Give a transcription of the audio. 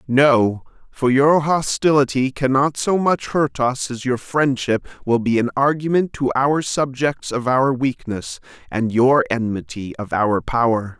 No, for your hostility cannot so much hurt us as your friendship will be an argument to our subjects of our weakness, and your enmity of our power.